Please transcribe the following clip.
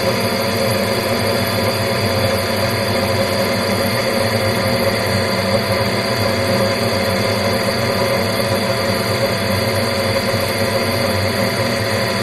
(no speech)